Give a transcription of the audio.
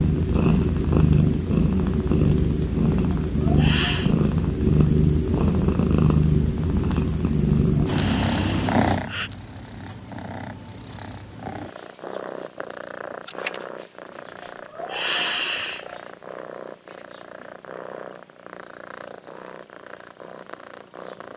(no speech)